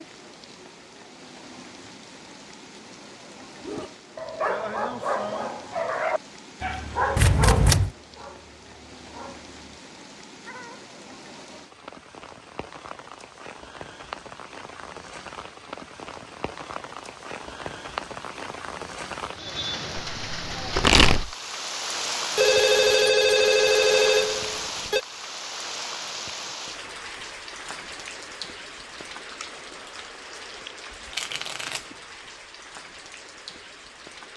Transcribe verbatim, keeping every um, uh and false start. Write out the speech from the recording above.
(no speech)